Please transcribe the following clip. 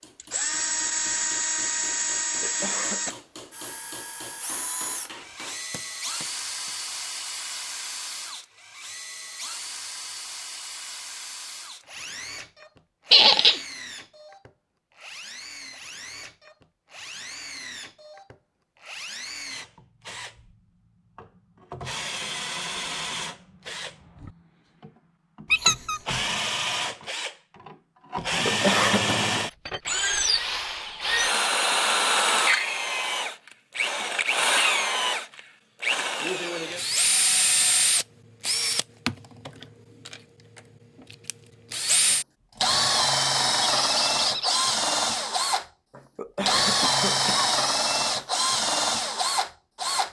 (no speech)